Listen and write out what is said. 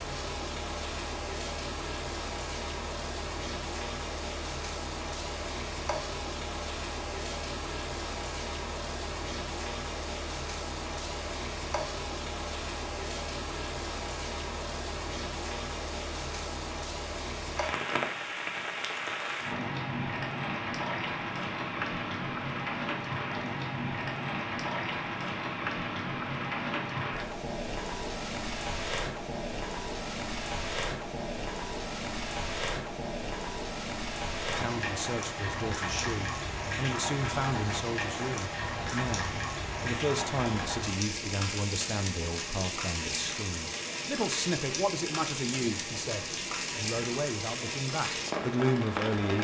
Searched for his daughter's shoe, and he was soon found in the soldier's room. Now, for the first time, the city youth began to understand the old Pathfinder's scheme. "Little snippet, what does it matter to you?" he said, and rode away without looking back. The gloom of early